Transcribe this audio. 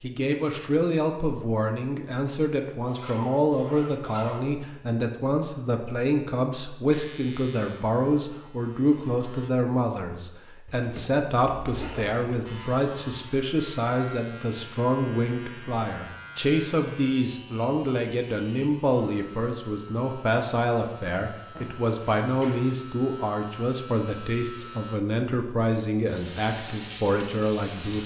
He gave a shrill yelp of warning, answered at once from all over the colony, and at once the playing cubs whisked into their burrows or drew close to their mothers, and set up to stare with bright suspicious eyes at the strong-winged flyer. Chase of these long-legged and nimble leapers was no facile affair. It was by no means too arduous for the tastes of an enterprising and active forager like Blue